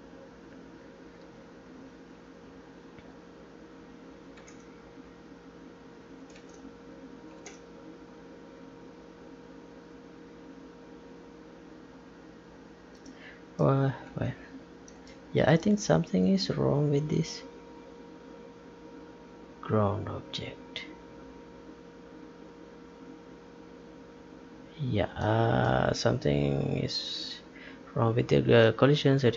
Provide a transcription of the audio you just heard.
Well, yeah, I think something is wrong with this ground object. Yeah, something is wrong with the collision setting.